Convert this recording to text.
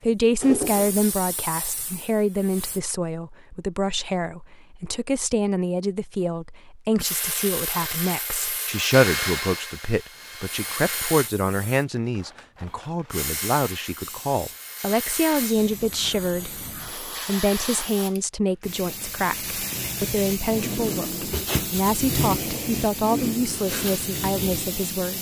So Jason scattered them broadcast and harried them into the soil with a brush harrow and took his stand on the edge of the field, anxious to see what would happen next. She shuddered to approach the pit, but she crept towards it on her hands and knees and called to him as loud as she could call. Alexei Alexandrovich shivered and bent his hands to make the joints crack with their impenetrable look, and as he talked, he felt all the uselessness and idleness of his words.